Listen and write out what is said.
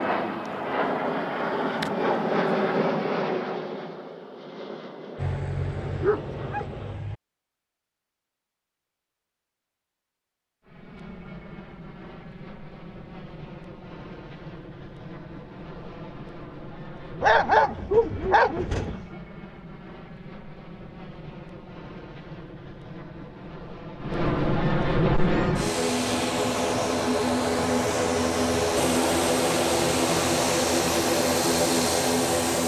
(no speech)